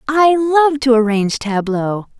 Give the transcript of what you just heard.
I love to arrange tableaux.